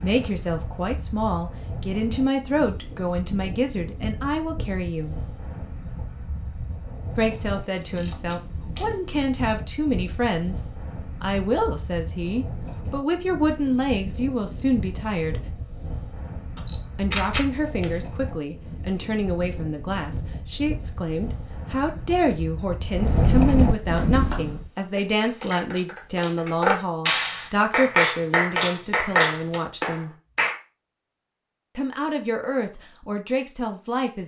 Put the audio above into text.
Make yourself quite small, get into my throat, go into my gizzard, and I will carry you." Drakestail said to himself, "One can't have too many friends." "I will," says he, "but with your wooden legs you will soon be tired." And dropping her fingers quickly, and turning away from the glass, she exclaimed, "How dare you, Hortense, come in without knocking?" As they danced lightly down the long hall, Dr. Fisher leaned against a pillar and watched them. "Come out of your earth, or Drakestail's life is